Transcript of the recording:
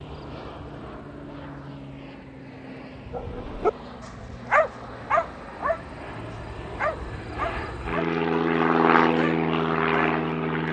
(no speech)